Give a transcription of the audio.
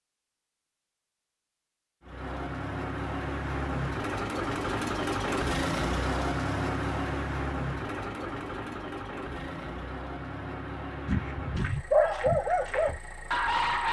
(no speech)